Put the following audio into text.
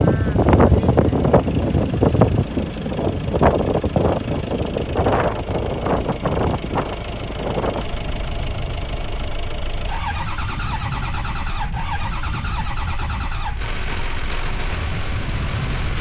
(no speech)